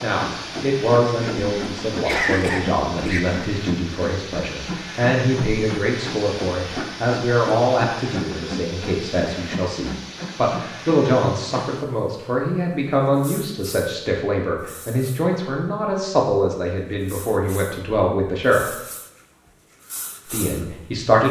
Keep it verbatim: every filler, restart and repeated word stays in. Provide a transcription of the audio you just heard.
Now, it was an illness of luck for little John that he left his duty for his pleasure, and he paid a great score for it, as we are all apt to do in the same case, as you shall see. But little John suffered the most, for he had become unused to such stiff labor, and his joints were not as supple as they had been before he went to dwell with the sheriff. Then he started